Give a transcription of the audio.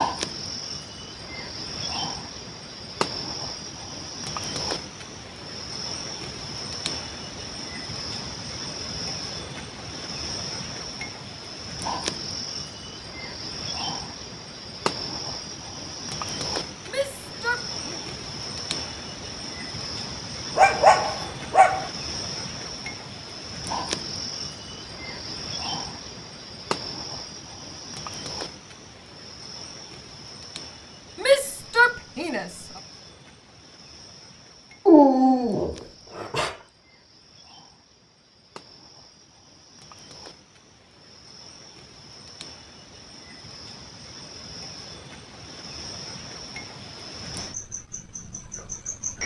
Penis. Ooh.